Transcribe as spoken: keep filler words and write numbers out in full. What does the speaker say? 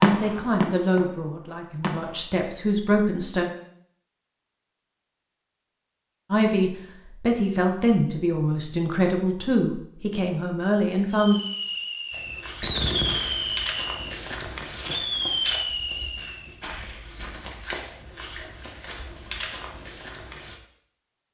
as they climbed the low, broad, lichen-blotched steps whose broken stone ivy, Betty felt them to be almost incredible too. He came home early and found